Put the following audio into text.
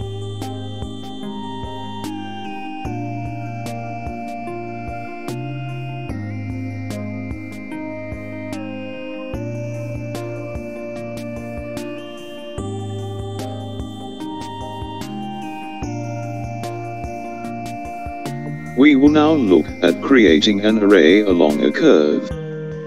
We will now look at creating an array along a curve.